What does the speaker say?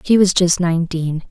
He was just 19.